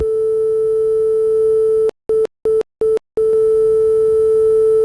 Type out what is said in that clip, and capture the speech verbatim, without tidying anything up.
(no speech)